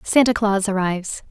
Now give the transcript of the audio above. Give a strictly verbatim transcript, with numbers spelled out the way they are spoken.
Santa Claus arrives.